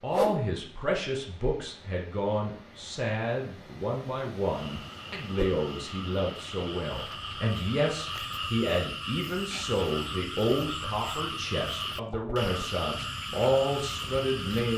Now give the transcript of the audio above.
All his precious books had gone sad, one by one, Leos he loved so well. And yes, he had even sold the old copper chest of the Renaissance, all studded nails.